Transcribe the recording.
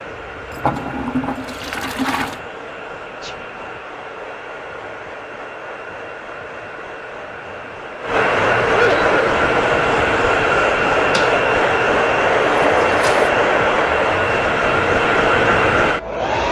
(no speech)